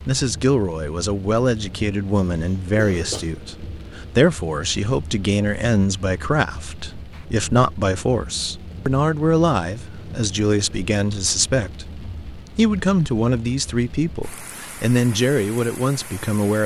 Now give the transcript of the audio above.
Mrs. Gilroy was a well-educated woman and very astute. Therefore, she hoped to gain her ends by craft, if not by force. If Bernard were alive, as Julius began to suspect, he would come to one of these three people, and then Jerry would at once become aware